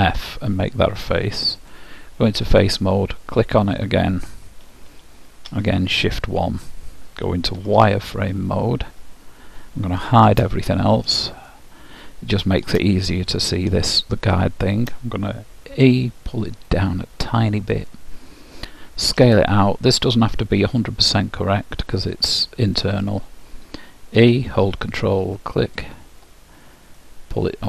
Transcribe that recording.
F and make that a face. Go into face mode, click on it again, Shift 1, go into wireframe mode. I'm going to hide everything else. It just makes it easier to see the guide thing. I'm going to pull it down a tiny bit, scale it out. This doesn't have to be 100% correct because it's internal. Hold Control, click, pull it